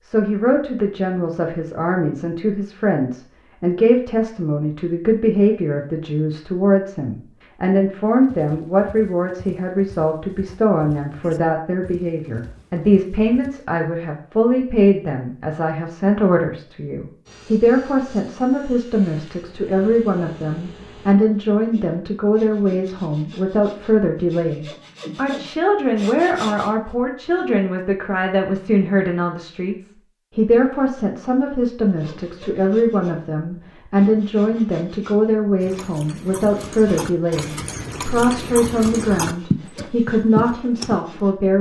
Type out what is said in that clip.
So he wrote to the generals of his armies and to his friends, and gave testimony to the good behavior of the Jews towards him, and informed them what rewards he had resolved to bestow on them for that their behavior. And these payments I would have fully paid them, as I have sent orders to you. He therefore sent some of his domestics to every one of them, and enjoined them to go their ways home without further delay. "Our children, where are our poor children?" was the cry that was soon heard in all the streets. He therefore sent some of his domestics to every one of them, and enjoined them to go their ways home without further delay. Prostrate on the ground, he could not himself forbear